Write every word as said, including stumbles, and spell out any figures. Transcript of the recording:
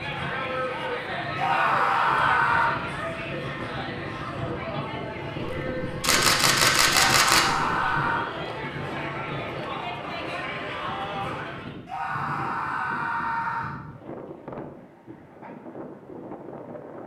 (no speech)